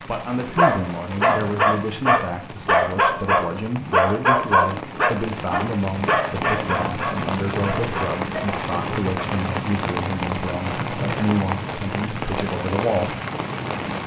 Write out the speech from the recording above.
But on the Tuesday morning there was the additional fact established that a bludgeon, loaded with lead, had been found among the thick rocks and undergrowth of shrubs in a spot to which it might easily have been thrown by anyone attempting to push it over the wall.